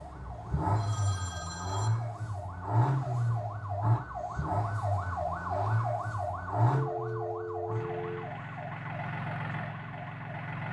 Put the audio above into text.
(no speech)